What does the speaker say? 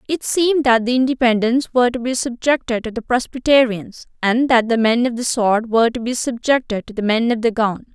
It seemed that the independents were to be subjected to the Presbyterians, and that the men of the sword were to be subjected to the men of the gown.